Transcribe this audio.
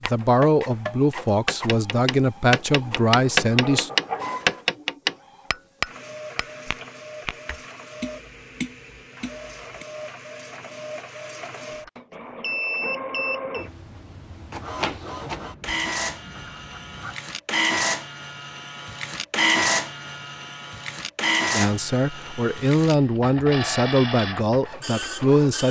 The burrow of Blue Fox was dug in a patch of dry, sandy dancer or inland wandering saddleback gull that flew in such